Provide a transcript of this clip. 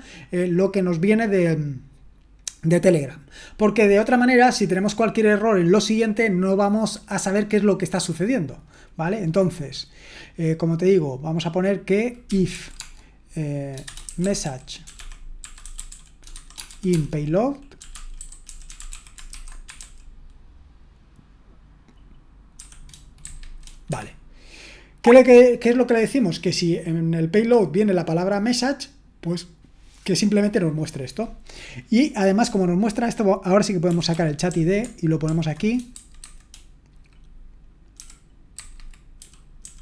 lo que nos viene de Telegram, porque de otra manera, si tenemos cualquier error en lo siguiente, no vamos a saber qué es lo que está sucediendo, ¿vale? Entonces, como te digo, vamos a poner que if message in payload vale. ¿Qué es lo que le decimos? Que si en el payload viene la palabra message, pues que simplemente nos muestre esto. Y además, como nos muestra esto, ahora sí que podemos sacar el chat ID y lo ponemos aquí.